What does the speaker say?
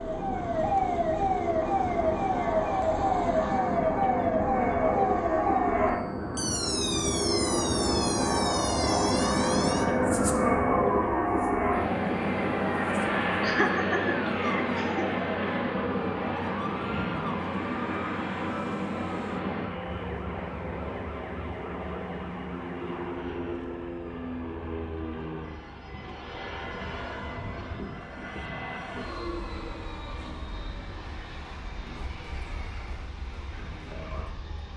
(no speech)